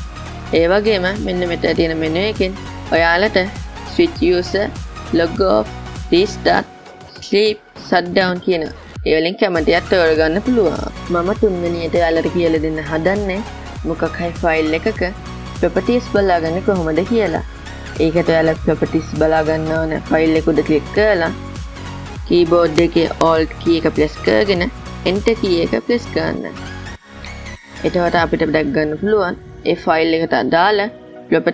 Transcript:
ඒ වගේම මෙන්න මෙතන තියෙන menu එකෙන් ඔයාලට switch user, log off, restart, sleep, shutdown කියන ඒ වලින් කැමතියක් තෝරගන්න පුළුවන්. මම තුන්වෙනියට ඔයාලට කියලා දෙන්න හදන්නේ මොකක් හරි ෆයිල් එකක properties බලාගන්න කොහොමද කියලා. ඒකට ඔයාලා properties බලා ගන්න ඕන ෆයිල් එක උඩ ක්ලික් කරලා keyboard එකේ alt key එක press කරගෙන enter key එක press කරන්න. එතකොට අපිට දැක් ගන්න පුළුවන් ඒ ෆයිල් එකට අදාළ